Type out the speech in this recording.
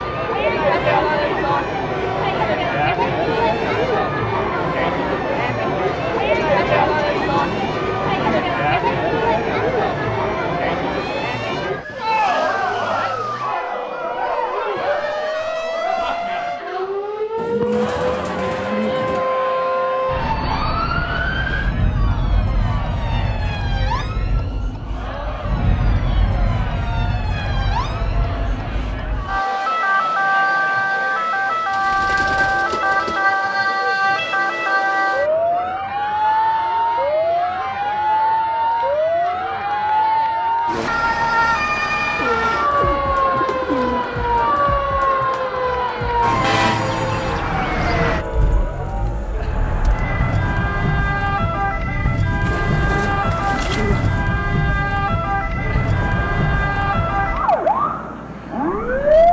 (no speech)